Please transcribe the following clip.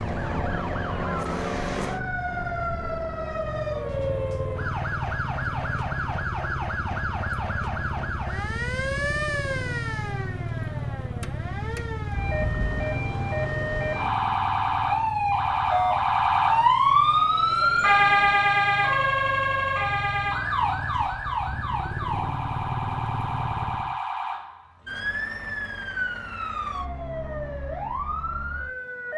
(no speech)